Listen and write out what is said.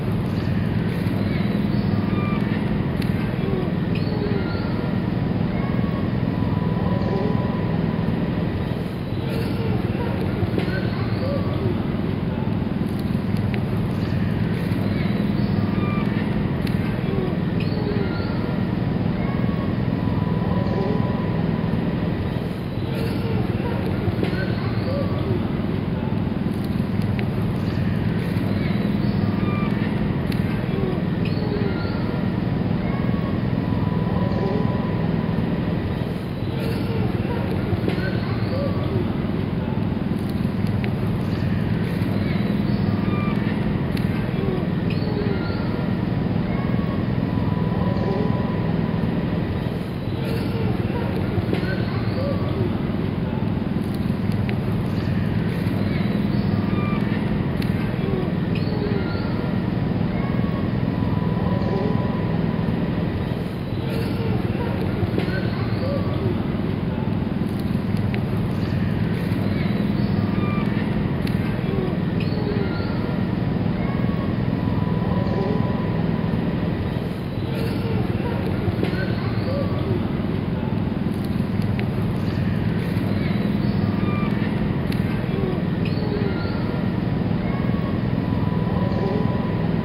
(no speech)